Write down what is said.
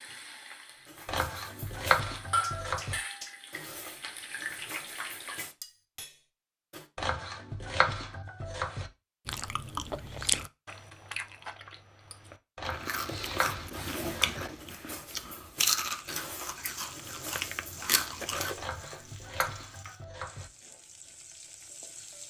(no speech)